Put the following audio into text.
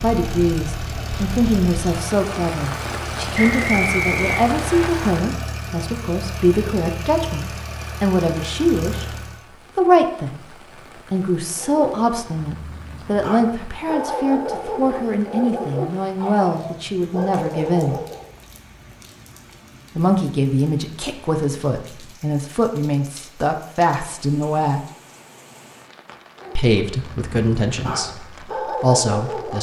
By degrees, and thinking herself so clever, she came to fancy that whatever seemed to her must of course be the correct judgment, and whatever she wished, the right thing, and grew so obstinate that at length her parents feared to thwart her in anything, knowing well that she would never give in. The monkey gave the image a kick with his foot, and his foot remained stuck fast in the wax. Paved with good intentions. Also, this